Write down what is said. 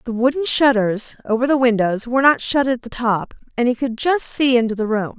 The wooden shutters over the windows were not shut at the top, and he could just see into the room.